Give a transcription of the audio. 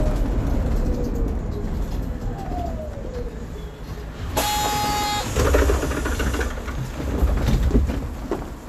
(no speech)